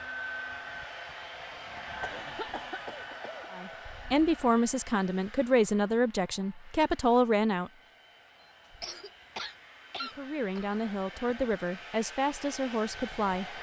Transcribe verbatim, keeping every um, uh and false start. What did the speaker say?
And before Missus Condiment could raise another objection, Capitola ran out, careering down the hill toward the river as fast as her horse could fly.